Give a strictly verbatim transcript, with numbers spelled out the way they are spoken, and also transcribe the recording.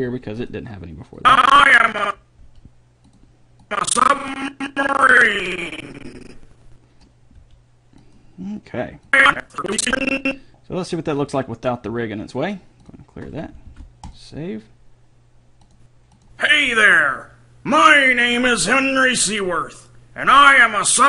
here because it didn't have any before that. I am a, a submarine. Okay. So let's see what that looks like without the rig in its way. I'm going to clear that. Save. Hey there! My name is Henry Seaworth, and I am a submarine.